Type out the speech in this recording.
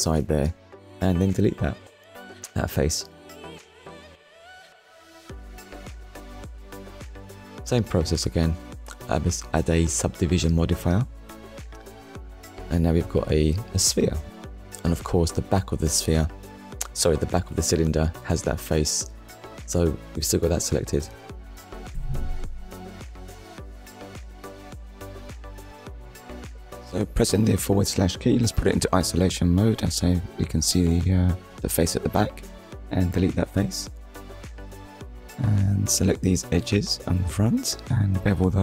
side there, and then delete that face. Same process again. Add a subdivision modifier, and now we've got a sphere, and of course the back of the sphere, sorry, the back of the cylinder has that face, so we've still got that selected. So pressing the / key, let's put it into isolation mode, and so we can see the face at the back, and delete that face. And select these edges on the front and bevel those.